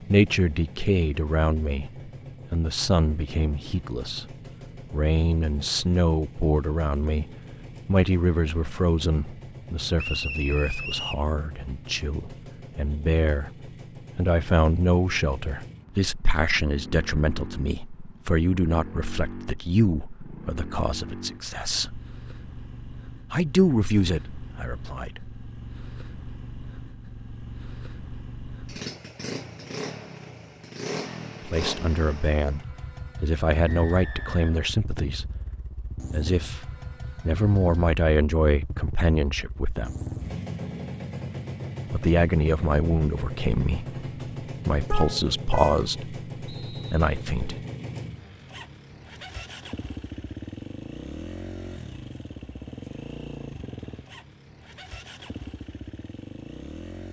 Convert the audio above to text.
Nature decayed around me, and the sun became heatless. Rain and snow poured around me. Mighty rivers were frozen. The surface of the earth was hard and chill and bare, and I found no shelter. This passion is detrimental to me, for you do not reflect that you are the cause of its excess. I do refuse it, I replied. Placed under a ban, as if I had no right to claim their sympathies, as if nevermore might I enjoy companionship with them. But the agony of my wound overcame me. My pulses paused, and I fainted.